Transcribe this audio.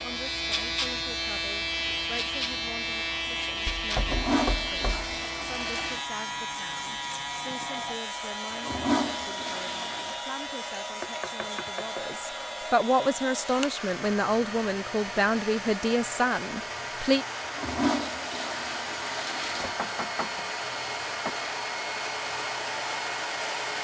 on this one, clinical trouble, where it says you'd want to some districts out of the town, through some fields where mining was being carried on, planned herself on catching one of the robbers. But what was her astonishment when the old woman called Boundary her dear son,